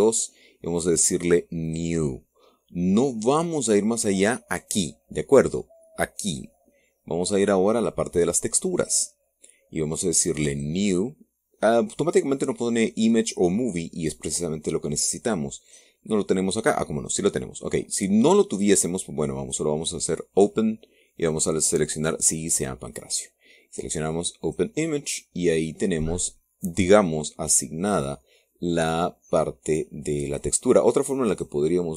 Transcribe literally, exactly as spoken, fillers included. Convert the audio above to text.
dos y vamos a decirle new. No vamos a ir más allá aquí, ¿de acuerdo? Aquí. Vamos a ir ahora a la parte de las texturas. Y vamos a decirle new. Automáticamente nos pone image o movie y es precisamente lo que necesitamos. No lo tenemos acá. Ah, cómo no, sí lo tenemos. Ok, si no lo tuviésemos, pues bueno, vamos, solo vamos a hacer open y vamos a seleccionar si se llama Pancracio. Seleccionamos open image y ahí tenemos, digamos, asignada la parte de la textura. Otra forma en la que podríamos